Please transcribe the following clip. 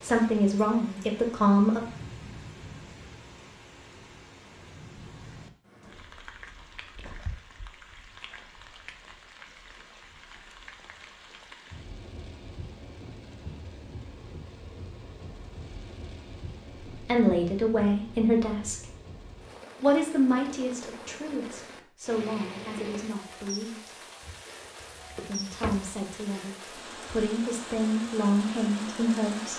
something is wrong. Get the calm up. And laid it away in her desk. What is the mightiest of truths, so long as it is not believed? Then Tom said to Leonard, putting his thin, long hand in hers,